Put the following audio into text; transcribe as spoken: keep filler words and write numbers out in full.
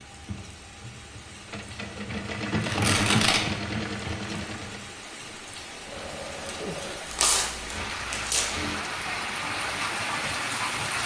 (no speech)